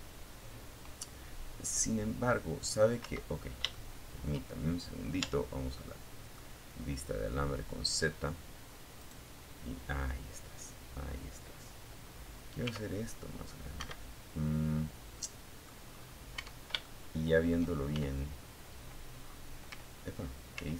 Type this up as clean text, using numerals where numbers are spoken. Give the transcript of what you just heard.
Sin embargo, sabe que, ok, permítame un segundito, vamos a la vista de alambre con Z. Y ahí estás. Quiero hacer esto más grande. Y ya viéndolo bien. Epa, ¿qué hice?